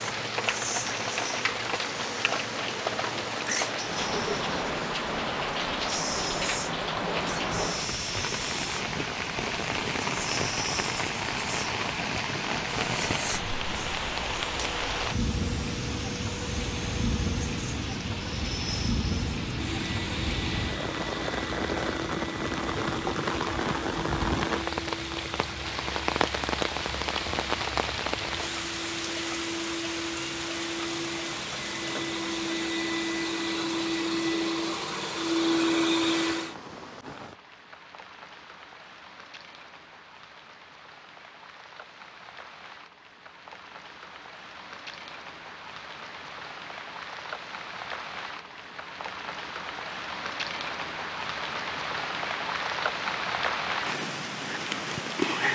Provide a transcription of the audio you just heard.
(no speech)